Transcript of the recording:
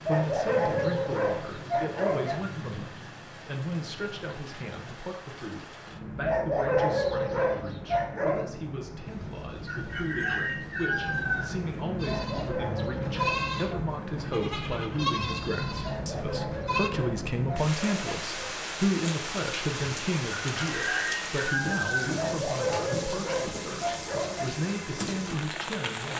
When he set to drink the water, it always went to the mouth, and when he stretched out his hand to pluck the fruit, back the branches sprang out of reach, for thus he was tantalized with food and drink, which, seeming always to be within his reach, never mocked his host by eluding his grasp. Hercules came upon Tantalus, who in the flesh had been king of Phrygia, but who now, weak from hunger and parched with thirst, was made to stand to his chin